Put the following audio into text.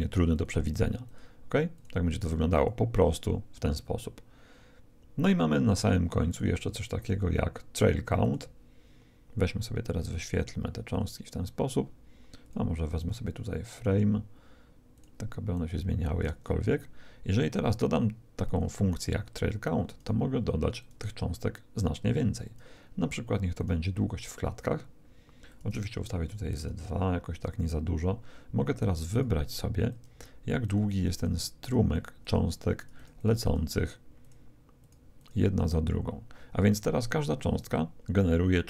trudny do przewidzenia. Okay? Tak będzie to wyglądało po prostu w ten sposób. No i mamy na samym końcu jeszcze coś takiego jak trail count. Weźmy sobie teraz, wyświetlmy te cząstki w ten sposób. A może wezmę sobie tutaj frame, tak aby one się zmieniały jakkolwiek. Jeżeli teraz dodam taką funkcję jak trail count, to mogę dodać tych cząstek znacznie więcej. Na przykład niech to będzie długość w klatkach. Oczywiście ustawię tutaj Z2, jakoś tak nie za dużo. Mogę teraz wybrać sobie, jak długi jest ten strumyk cząstek lecących jedna za drugą. A więc teraz każda cząstka generuje